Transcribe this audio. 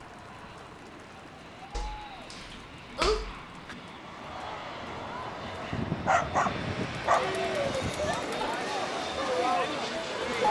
(no speech)